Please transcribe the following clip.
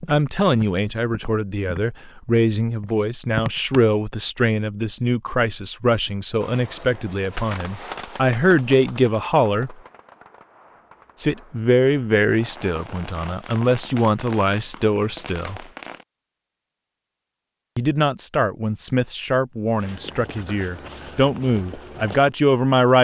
"I'm telling you, ain't I?" retorted the other, raising a voice now shrill with the strain of this new crisis rushing so unexpectedly upon him. "I heard Jake give a holler." "Sit very, very still, Quintana, unless you want to lie stiller still." He did not start when Smith's sharp warning struck his ear. "Don't move. I've got you over my rifle.